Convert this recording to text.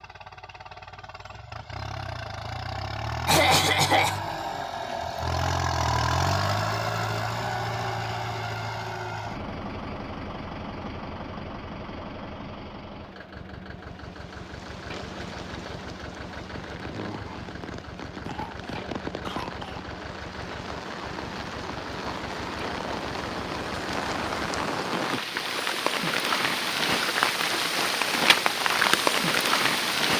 (no speech)